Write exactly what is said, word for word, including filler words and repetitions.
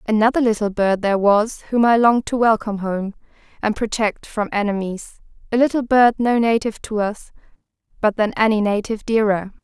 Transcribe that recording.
Another little bird there was, whom I longed to welcome home, and protect from enemies, a little bird no native to us, but than any native dearer.